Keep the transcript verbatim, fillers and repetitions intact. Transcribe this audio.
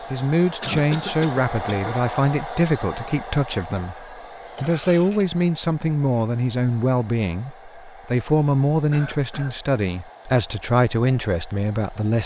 His moods change so rapidly that I find it difficult to keep touch of them, and as they always mean something more than his own well-being, they form a more than interesting study, as to try to interest me about the less